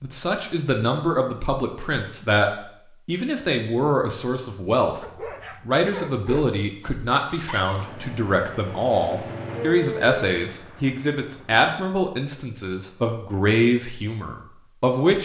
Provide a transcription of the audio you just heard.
But such is the number of the public prints that, even if they were a source of wealth, writers of ability could not be found to direct them all. In his series of essays he exhibits admirable instances of grave humour, of which